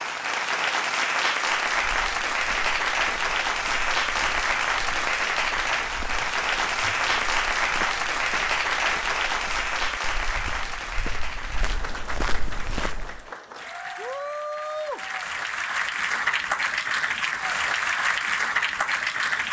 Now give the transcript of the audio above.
(no speech)